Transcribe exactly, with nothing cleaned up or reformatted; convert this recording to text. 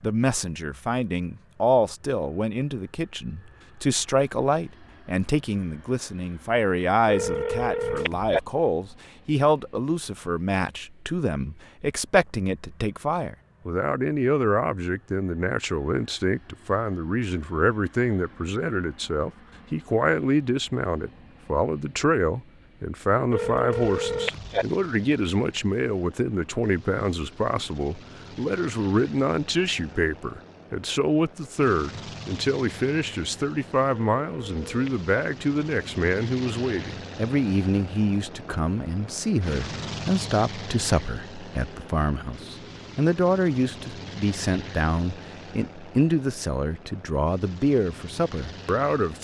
The messenger, finding all still, went into the kitchen to strike a light, and taking the glistening fiery eyes of the cat for live coals, he held a lucifer match to them, expecting it to take fire. Without any other object than the natural instinct to find the reason for everything that presented itself, he quietly dismounted, followed the trail, and found the five horses. In order to get as much mail within the twenty pounds as possible, letters were written on tissue paper, and so with the third, until he finished his thirty-five miles and threw the bag to the next man who was waiting. Every evening he used to come and see her, and stop to supper at the farmhouse, and the daughter used to be sent down in, into the cellar to draw the beer for supper. Out of